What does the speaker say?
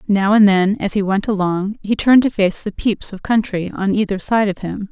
Now and then, as he went along, he turned to face the peeps of country on either side of him,